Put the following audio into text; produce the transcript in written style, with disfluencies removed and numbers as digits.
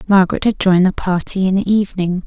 Margaret had joined the party in the evening.